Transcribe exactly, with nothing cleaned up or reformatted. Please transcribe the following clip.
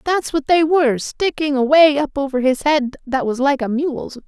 That's what they were, sticking away up over his head that was like a mule's.